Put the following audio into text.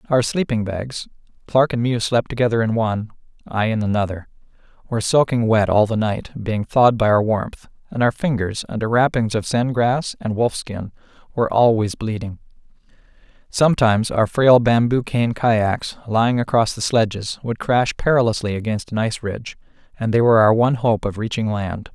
Our sleeping bags, Clark and Mew slept together in one, I in another, were soaking wet all the night, being thawed by our warmth, and our fingers, under wrappings of sandgrass and wolfskin, were always bleeding. Sometimes our frail bamboo cane kayaks, lying across the sledges, would crash perilously against an ice ridge, and they were our one hope of reaching land.